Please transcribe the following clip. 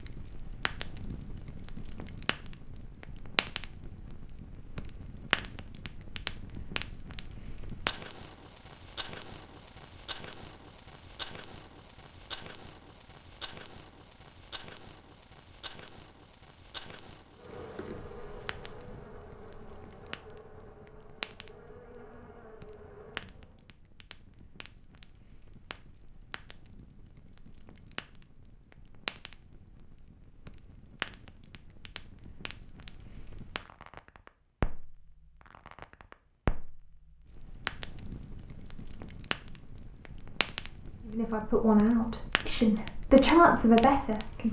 Even if I put one out, the chance of a better